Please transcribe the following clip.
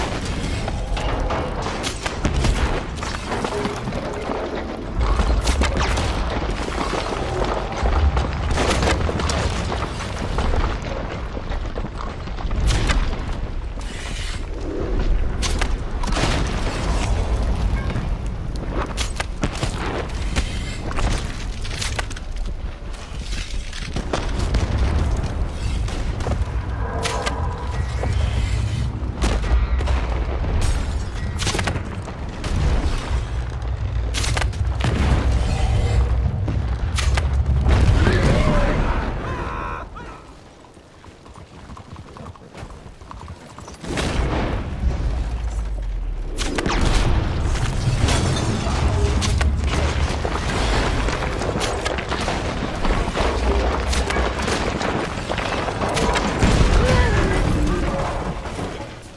(no speech)